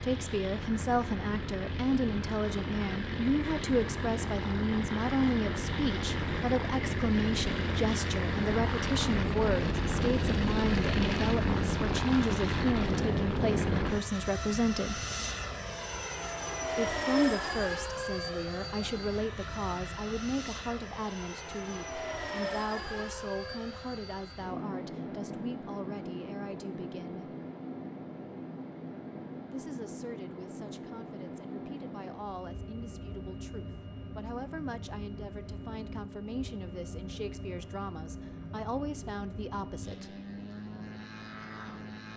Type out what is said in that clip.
Shakespeare, himself an actor and an intelligent man, knew how to express by the means not only of speech, but of exclamation, gesture, and the repetition of words, states of mind and developments or changes of feeling taking place in the persons represented. "If from the first," says Lear, "I should relate the cause, I would make a heart of adamant to weep. And thou, poor soul, kind-hearted as thou art, dost weep already ere I do begin." This is asserted with such confidence and repeated by all as indisputable truth. But however much I endeavored to find confirmation of this in Shakespeare's dramas, I always found the opposite.